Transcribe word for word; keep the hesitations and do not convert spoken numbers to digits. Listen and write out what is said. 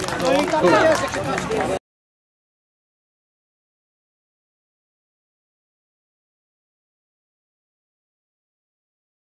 (no speech)